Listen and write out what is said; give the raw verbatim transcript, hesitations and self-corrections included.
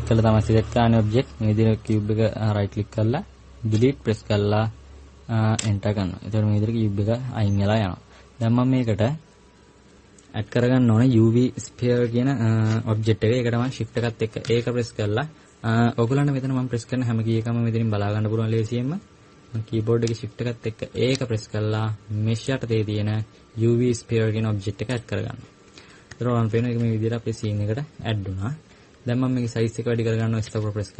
කළා තමයි සිලෙක්ට් කරන ඔබ්ජෙක්ට් මේ විදිහට කියුබ් එක රයිට් ක්ලික් කරලා delete press කරලා enter කරනවා. එතකොට මේ විදිහට කියුබ් එක අයින් වෙලා යනවා. දැන් මම මේකට add කරගන්න ඕනේ U V sphere කියන ඔබ්ජෙක්ට් එක. ඒකට මම shift එකත් එක්ක ඒක press කරලා ඔයගොල්ලන්ට මෙතන මම press කරන හැම කී එකම මෙතනින් බලා ගන්න පුළුවන් ලේසියෙන්ම. මම keyboard එකේ shift එකත් එක්ක ඒක press කරලා mesh යටතේ තියෙන U V sphere කියන ඔබ්ජෙක්ට් එක add කරගන්නවා. එතකොට මම පේනවා ඒක මේ විදිහට අපේ scene එකට add වුණා. දැන් මම මේකේ size එක වැඩි කරගන්නවා stop press